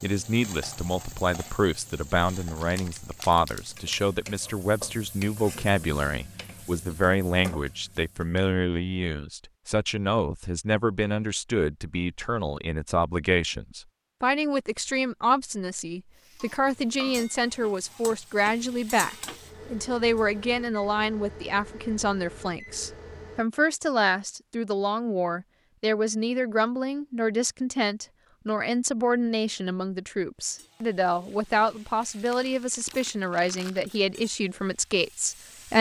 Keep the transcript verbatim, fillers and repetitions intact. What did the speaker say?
It is needless to multiply the proofs that abound in the writings of the Fathers to show that Mister Webster's new vocabulary was the very language they familiarly used. Such an oath has never been understood to be eternal in its obligations. Fighting with extreme obstinacy, the Carthaginian center was forced gradually back until they were again in a line with the Africans on their flanks. From first to last, through the long war, there was neither grumbling nor discontent nor insubordination among the troops. The citadel, without the possibility of a suspicion arising that he had issued from its gates,